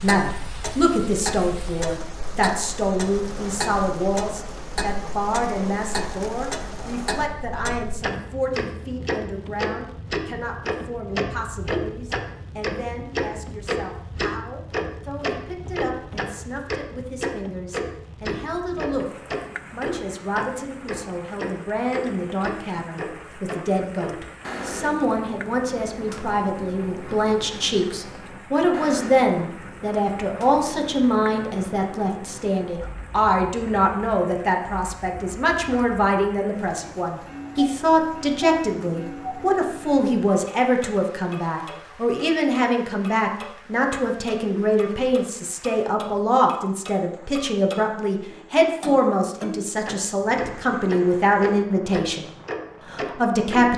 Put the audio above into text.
Now, look at this stone floor, that stone roof, these solid walls, that barred and massive door reflect that I am some 40 feet underground, cannot perform impossibilities, and then ask yourself how Thoth picked it up and snuffed it with his fingers and held it aloof, much as Robinson Crusoe held the brand in the dark cavern with the dead goat. Someone had once asked me privately with blanched cheeks what it was then that after all such a mind as that left standing. I do not know that that prospect is much more inviting than the present one. He thought dejectedly what a fool he was ever to have come back, or even having come back, not to have taken greater pains to stay up aloft instead of pitching abruptly head foremost into such a select company without an invitation. Of decapitated